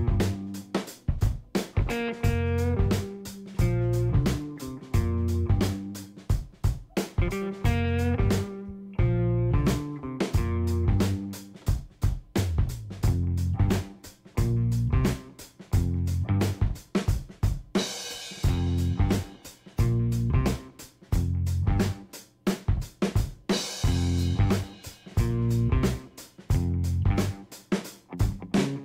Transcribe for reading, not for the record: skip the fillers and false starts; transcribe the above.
(no speech)